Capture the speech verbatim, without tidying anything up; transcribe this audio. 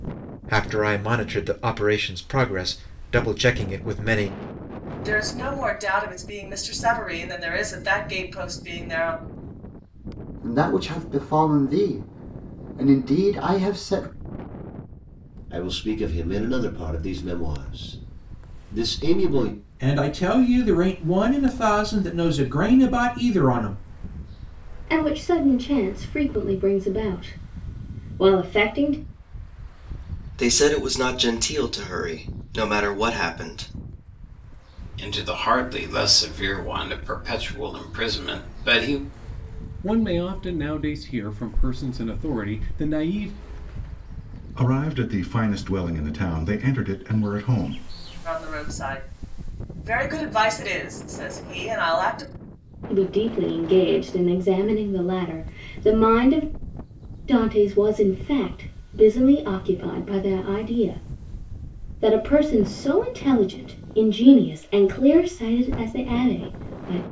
After I monitored the operation's progress, double-checking it with many... There's no more doubt of its being Mister Savareen than there is of that gatepost being there. And that which hath befallen thee, and indeed I have said... I will speak of him in another part of these memoirs. This amiable... And I tell you there ain't one in a thousand that knows a grain about either on 'em. And which sudden chance frequently brings about, while affecting... They said it was not genteel to hurry, no matter what happened. Into the hardly less severe one of perpetual imprisonment, but he... One may often nowadays hear from persons in authority the naive... Arrived at the finest dwelling in the town, they entered it and were at home. On the roadside. Very good advice it is, says he, and I'll act... He was deeply engaged in examining the latter. The mind of Dantes was, in fact, busily occupied by the idea that a person so intelligent, ingenious, and clear-sighted as the Abbé might